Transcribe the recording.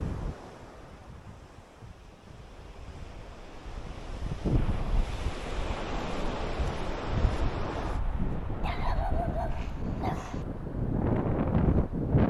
(no speech)